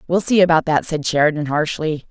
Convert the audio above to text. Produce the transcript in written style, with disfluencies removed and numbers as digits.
"We'll see about that," said Sheridan harshly.